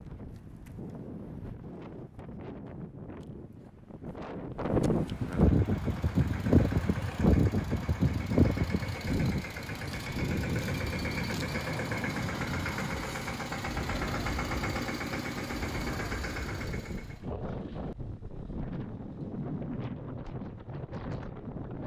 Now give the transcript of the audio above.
(no speech)